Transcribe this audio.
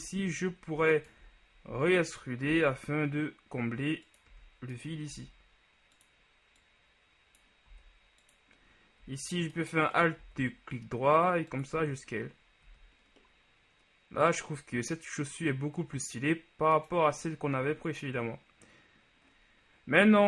Ici, je pourrais re-extruder afin de combler le fil ici. Ici, je peux faire un Alt de clic droit et comme ça, je scale. Là, je trouve que cette chaussure est beaucoup plus stylée par rapport à celle qu'on avait précédemment. Maintenant,